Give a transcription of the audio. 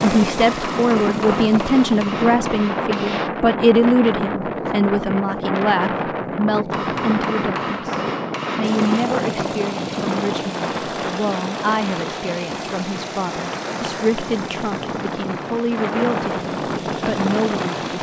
He stepped forward with the intention of grasping the figure, but it eluded him, and with a mocking laugh, melted into the darkness. May you never experience from Richmond the wrong I have experienced from his father. This rifted trunk became fully revealed to him, but no one